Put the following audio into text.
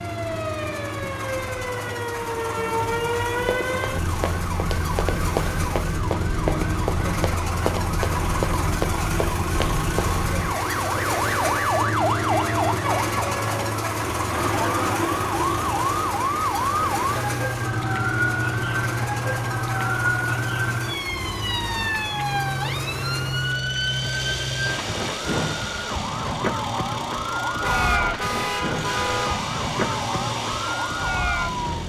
(no speech)